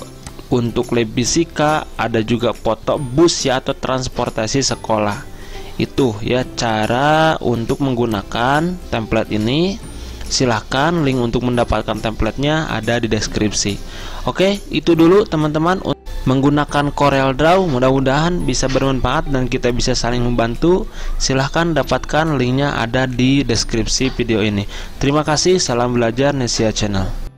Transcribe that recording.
Untuk lebih fisika ada juga foto bus ya, atau transportasi sekolah. Itu ya cara untuk menggunakan template ini. Silahkan link untuk mendapatkan templatenya ada di deskripsi. Oke, itu dulu teman-teman menggunakan CorelDRAW. Mudah-mudahan bisa bermanfaat dan kita bisa saling membantu. Silahkan dapatkan linknya ada di deskripsi video ini. Terima kasih, salam belajar Nesia Channel.